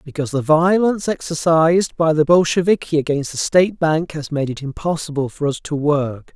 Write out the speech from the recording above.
because the violence exercised by the Bolsheviki against the state bank has made it impossible for us to work.